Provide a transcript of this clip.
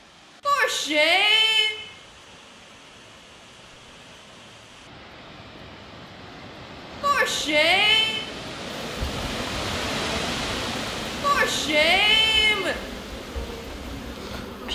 For shame! For shame! For shame!